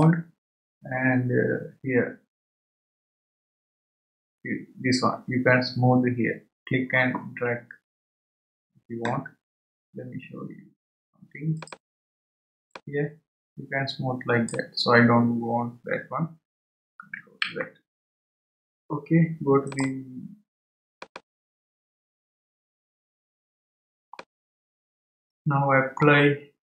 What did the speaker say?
and here this one you can smooth here, click and drag if you want. Let me show you something here. You can smooth like that, so I don't want that one. Go to that. Okay, go to the now apply